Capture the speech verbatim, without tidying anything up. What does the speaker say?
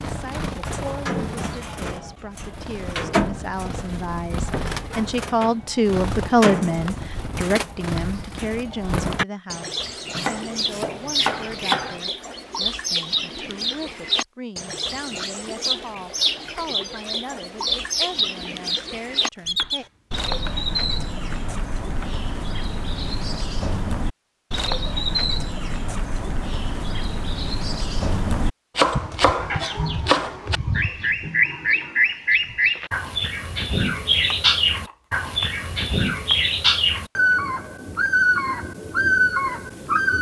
The sight of the poor little twisted face brought the tears to Miss Allison's eyes, and she called two of the colored men, directing them to carry Jonesy to the house, and then go at once for a doctor. Just then, a terrific scream sounded in the upper hall, followed by another that made everyone downstairs turn pale.